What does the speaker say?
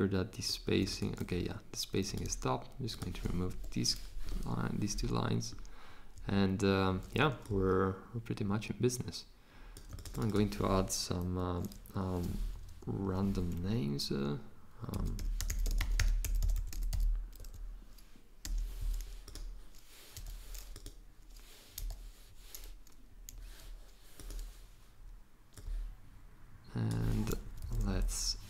that the spacing, okay, yeah, the spacing is top. I'm just going to remove these two lines, and yeah, we're pretty much in business. I'm going to add some random names. And let's